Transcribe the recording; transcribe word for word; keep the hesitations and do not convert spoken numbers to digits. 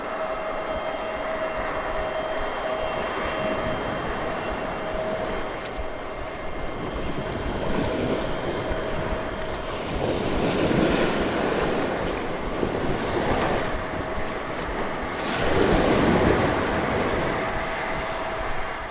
(no speech)